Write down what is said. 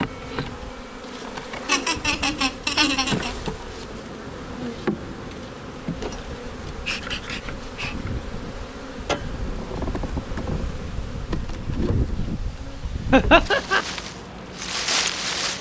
(no speech)